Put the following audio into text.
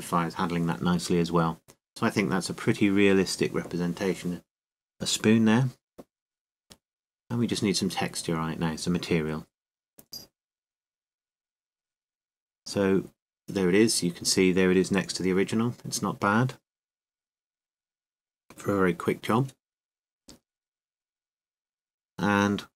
Fire is handling that nicely as well. So I think that's a pretty realistic representation. A spoon there. And we just need some texture right now, some material. So there it is. You can see there it is next to the original. It's not bad for a very quick job. And